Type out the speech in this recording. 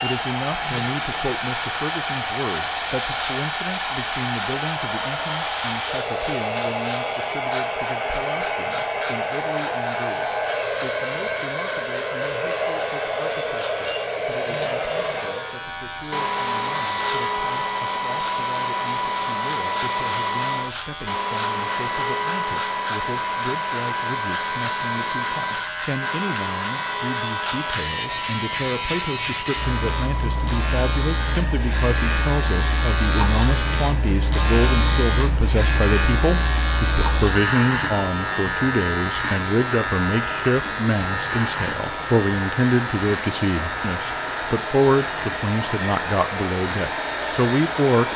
It is enough for me to quote Mr. Ferguson's words that the coincidence between the buildings of the Incans and the Sacrapeum were names attributed to the Pelasgians in Italy and Greece, is the most remarkable in the history of architecture, but it is impossible that the Crateria of Marmara could have passed across the wide Atlantic to Europe if there had been no stepping stone on the coast of Atlantis, with its bridge-like ridges connecting the two continents. Can any one read these details and declare Plato's description of Atlantis to be fabulous simply because he tells us of the enormous quantities of gold and silver possessed by the people, who put provisions on for 2 days and rigged up a makeshift mast and sail, for we intended to go to sea? Yes, but forward the flames had not got below deck. So we 4